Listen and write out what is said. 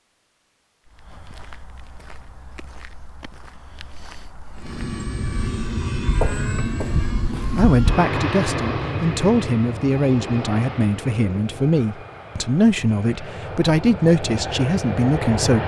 I went back to Guston and told him of the arrangement I had made for him and for me. Not a notion of it, but I did notice she hasn't been looking so